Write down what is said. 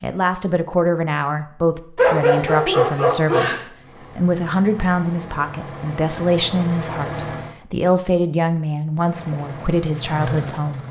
It lasted but a quarter of an hour, both dreading interruption from the servants. And with 100 pounds in his pocket and desolation in his heart, the ill-fated young man once more quitted his childhood's home.